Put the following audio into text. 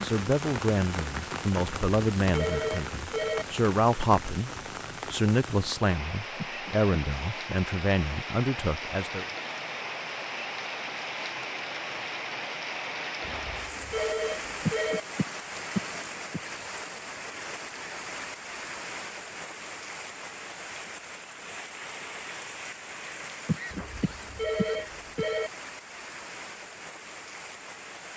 Sir Bevil Granville, the most beloved man of that company, Sir Ralph Hopton, Sir Nicholas Slammer, Arundel, and Trevanion undertook as their